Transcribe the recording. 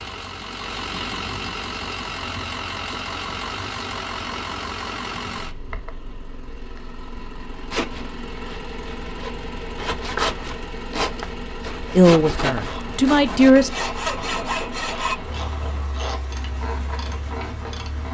Ill with her. To my dearest